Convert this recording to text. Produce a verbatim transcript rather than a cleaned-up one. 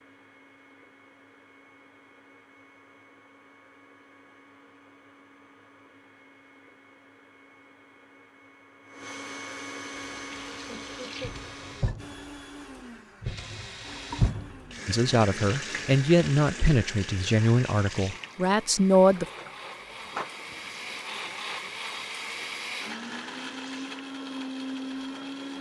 out of her, and yet not penetrate to the genuine article. Rats gnawed the